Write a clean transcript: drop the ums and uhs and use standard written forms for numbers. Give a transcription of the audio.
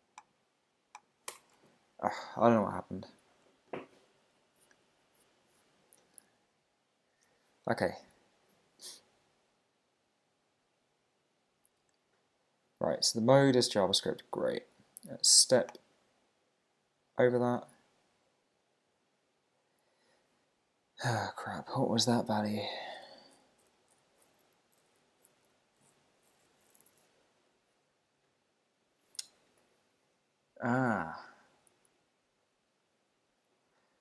I don't know what happened. Okay. Right, so the mode is JavaScript, great. Let's step over that. Ah, crap, what was that value? Ah.